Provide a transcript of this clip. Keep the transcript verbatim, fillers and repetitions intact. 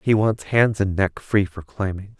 He wants hands and neck free for climbing.